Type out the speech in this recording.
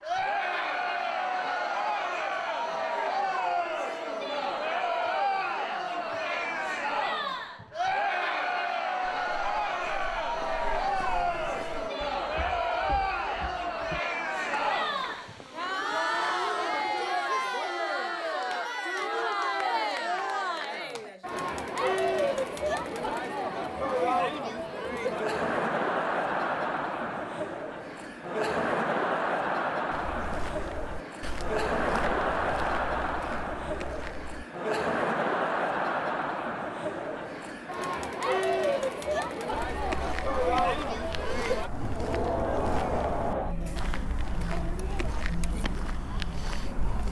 (no speech)